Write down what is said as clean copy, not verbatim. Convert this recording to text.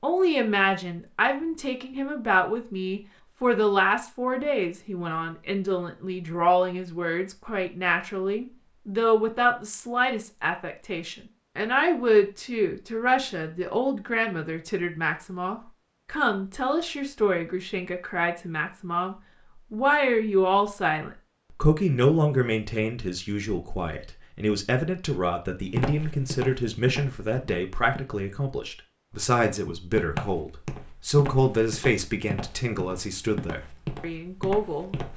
Only imagine, I've been taking him about with me for the last 4 days," he went on, indolently drawling his words quite naturally, though without the slightest affectation. "And I would, too, to Russia, the old grandmother," tittered Maximov. "Come, tell us your story," Grushenka cried to Maximov. "Why are you all silent?" Koki no longer maintained his usual quiet, and it was evident to Rod that the Indian considered his mission for that day practically accomplished. Besides, it was bitter cold. So cold that his face began to tingle as he stood there. And Gogol,